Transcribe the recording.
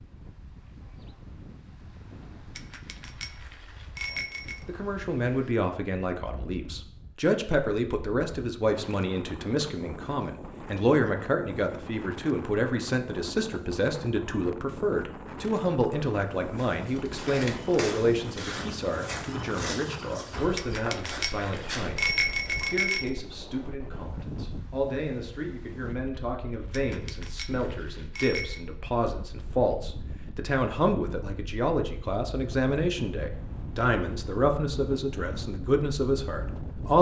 The commercial men would be off again like autumn leaves. Judge Pepperleigh put the rest of his wife's money into Temiskaming Common, and Lawyer Macartney got the fever too and put every cent that his sister possessed into Tulip Preferred. To a humble intellect like mine, he would explain in full the relations of the Keesar to the German rich dog. Worse than that was the silent Chine. A clear case of stupid incompetence. All day in the street you could hear men talking of veins and smelters and dips and deposits and faults. The town hummed with it like a geology class on examination day. Diamonds, the roughness of his address and the goodness of his heart, all